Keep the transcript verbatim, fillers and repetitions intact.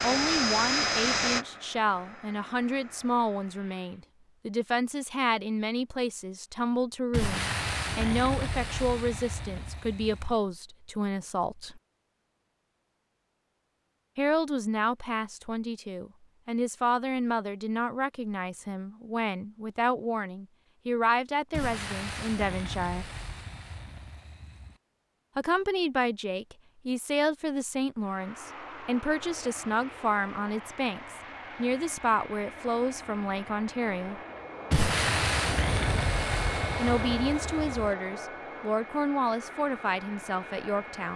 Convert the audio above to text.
Only one eighth-inch shell and a hundred small ones remained. The defenses had in many places tumbled to ruin, and no effectual resistance could be opposed to an assault. Harold was now past twenty-two, and his father and mother did not recognize him when, without warning, he arrived at their residence in Devonshire. Accompanied by Jake, he sailed for the Saint Lawrence and purchased a snug farm on its banks, near the spot where it flows from Lake Ontario. In obedience to his orders, Lord Cornwallis fortified himself at Yorktown.